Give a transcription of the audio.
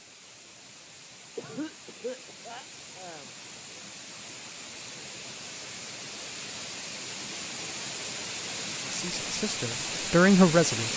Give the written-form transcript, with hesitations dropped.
Deceased sister during her residence